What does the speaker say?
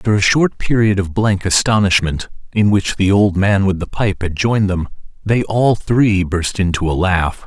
After a short period of blank astonishment, in which the old man with the pipe had joined them, they all three burst into a laugh.